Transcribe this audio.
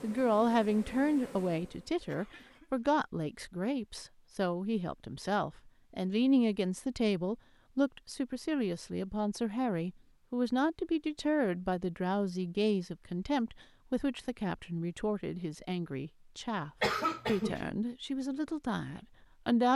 The girl, having turned away to titter, forgot Lake's grapes, so he helped himself, and leaning against the table, looked superciliously upon Sir Harry, who was not to be deterred by the drowsy gaze of contempt with which the captain retorted his angry chaff. Returned, she was a little tired.